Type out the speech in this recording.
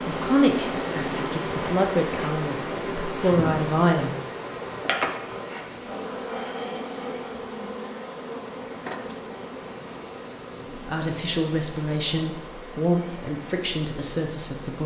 Chronic acid gives a blood red colour with chloride of iron. Artificial respiration, warmth and friction to the surface of the body.